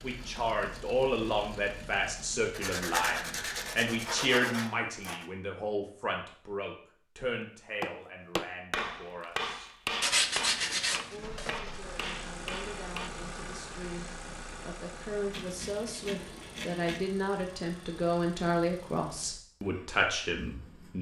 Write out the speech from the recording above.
We charged all along that vast circular line, and we cheered mightily when the whole front broke, turned tail, and ran before us. But the current was so swift that I did not attempt to go entirely across. Would touch him